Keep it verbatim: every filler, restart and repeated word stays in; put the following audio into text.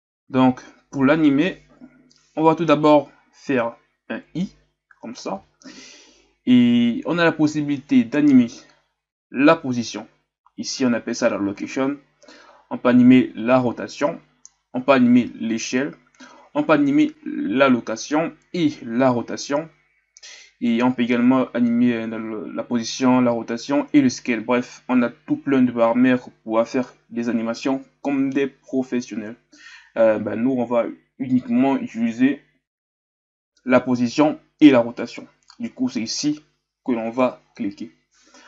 Donc pour l'animer, on va tout d'abord faire un i comme ça, et on a la possibilité d'animer la position. Ici on appelle ça la location. On peut animer la rotation, on peut animer l'échelle, on peut animer la location et la rotation, et on peut également animer la position, la rotation et le scale. Bref, on a tout plein de paramètres pour pouvoir faire des animations comme des professionnels. Euh, ben nous, on va uniquement utiliser la position et la rotation. Du coup, c'est ici que l'on va cliquer.